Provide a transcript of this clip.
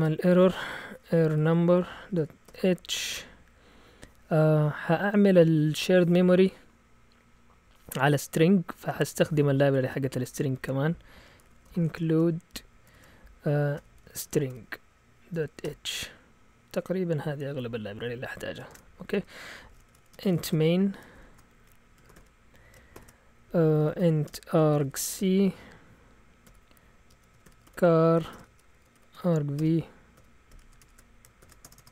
الإيرور number .h. هأعمل الشيرد ميموري على string، فهستخدم اللايبراري حقت السترينج كمان include string .h. تقريبا هذه أغلب اللايبراري اللي أحتاجها. أوكي int main int argc char argv